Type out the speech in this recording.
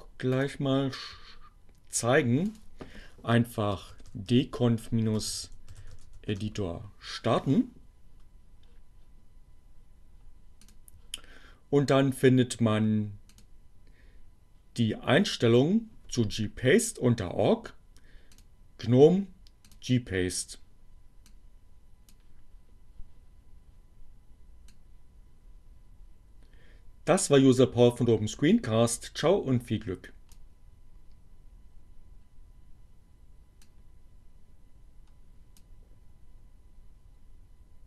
gleich mal zeigen. Einfach dconf-editor starten. Und dann findet man die Einstellung zu gpaste unter org, GNOME gpaste. Das war User Paul von Open Screencast. Ciao und viel Glück.